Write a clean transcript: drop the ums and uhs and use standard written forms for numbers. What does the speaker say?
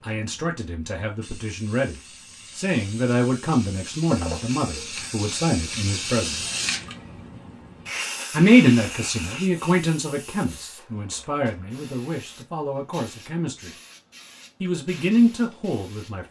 I instructed him to have the petition ready, saying that I would come the next morning with the mother, who would sign it in his presence. I made in that casino the acquaintance of a chemist who inspired me with a wish to follow a course of chemistry. He was beginning to hold with my